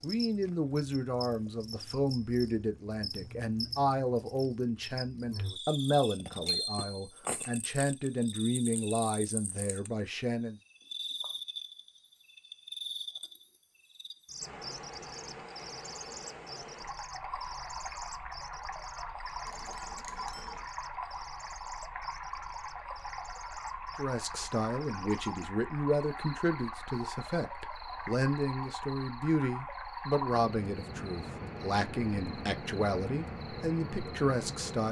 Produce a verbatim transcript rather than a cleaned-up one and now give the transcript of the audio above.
Green in the wizard arms of the foam-bearded Atlantic, an isle of old enchantment, a melancholy isle, enchanted and dreaming lies and there by Shannon. The picturesque style in which it is written rather contributes to this effect, lending the story beauty, but robbing it of truth, lacking in actuality, and the picturesque style